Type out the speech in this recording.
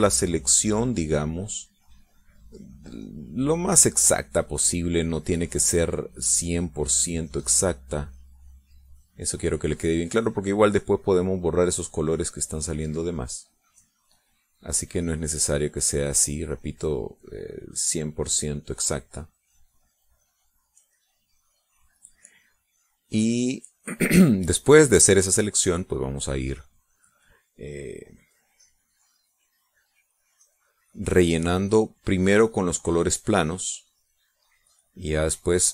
la selección, digamos, lo más exacta posible, no tiene que ser 100% exacta. Eso quiero que le quede bien claro, porque igual después podemos borrar esos colores que están saliendo de más. Así que no es necesario que sea así, repito, 100% exacta. Y después de hacer esa selección, pues vamos a ir rellenando primero con los colores planos y ya después